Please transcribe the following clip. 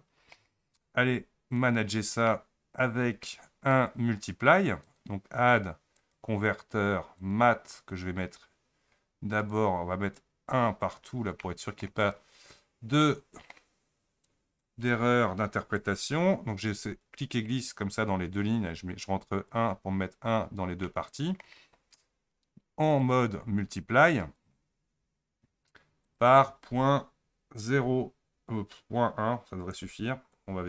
aller manager ça avec un multiply. Donc add converteur math que je vais mettre d'abord, on va mettre 1 partout là pour être sûr qu'il n'y ait pas d'erreur d'interprétation. Donc j'ai clic et glisse comme ça dans les deux lignes. Je rentre 1 pour me mettre 1 dans les deux parties. En mode multiply par .0, .1, ça devrait suffire. On va